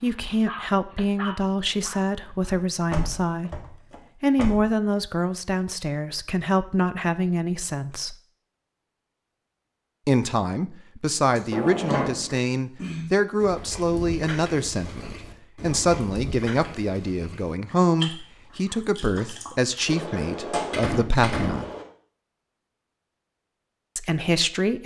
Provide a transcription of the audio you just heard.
"You can't help being a doll," she said with a resigned sigh, "any more than those girls downstairs can help not having any sense." In time, beside the original disdain, there grew up slowly another sentiment, and suddenly, giving up the idea of going home, he took a berth as chief mate of the Patna. And history